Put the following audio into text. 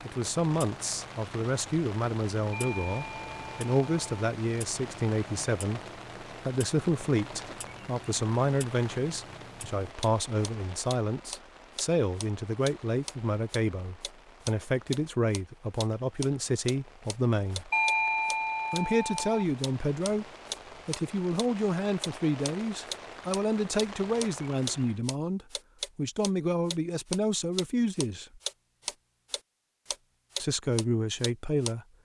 It was some months after the rescue of Mademoiselle Dogor, in August of that year 1687, that this little fleet, after some minor adventures, which I pass over in silence, sailed into the great lake of Maracaibo, and effected its raid upon that opulent city of the Main. I'm here to tell you, Don Pedro, that if you will hold your hand for 3 days, I will undertake to raise the ransom you demand, which Don Miguel de Espinosa refuses. Cisco grew a shade paler,